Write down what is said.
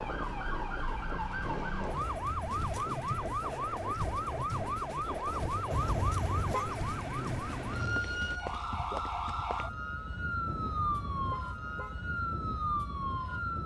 (no speech)